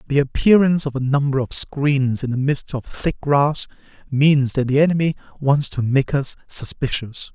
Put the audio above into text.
The appearance of a number of screens in the midst of thick grass means that the enemy wants to make us suspicious.